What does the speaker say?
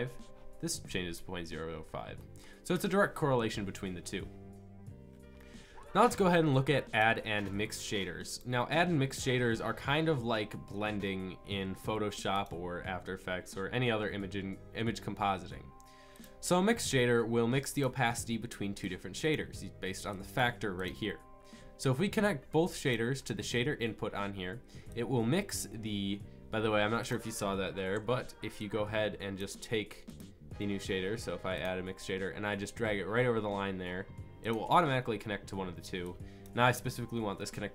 this changes 0.005. So it's a direct correlation between the two. Now let's go ahead and look at add and mix shaders. Now add and mix shaders are kind of like blending in Photoshop or After Effects or any other image compositing. So a mix shader will mix the opacity between two different shaders based on the factor right here. So if we connect both shaders to the shader input on here, it will mix the, by the way, I'm not sure if you saw that there, but if you go ahead and just take the new shader, so if I add a mix shader and I just drag it right over the line there, it will automatically connect to one of the two. Now I specifically want this connected